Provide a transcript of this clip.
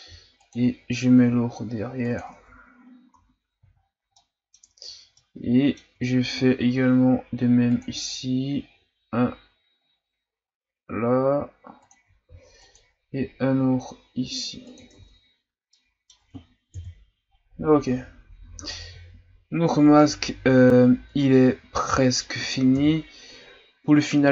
Et je mets l'autre derrière. Et je fais également de même ici. Un là. Et un autre ici. Ok. Notre masque, il est presque fini. Pour le final.